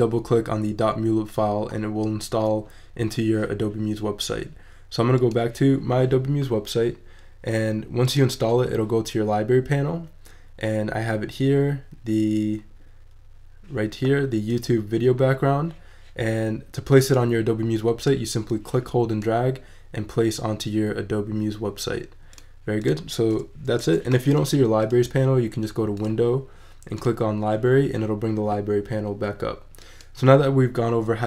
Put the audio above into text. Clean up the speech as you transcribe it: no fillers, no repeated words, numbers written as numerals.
double click on the .mulip file and it will install into your Adobe Muse website. So I'm going to go back to my Adobe Muse website, and once you install it, it'll go to your library panel, and I have it here, right here, the YouTube video background. And to place it on your Adobe Muse website, you simply click, hold, and drag and place onto your Adobe Muse website. Very good. So that's it. And if you don't see your libraries panel, you can just go to Window and click on Library, and it'll bring the library panel back up. So now that we've gone over how